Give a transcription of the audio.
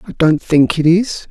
I don't think it is.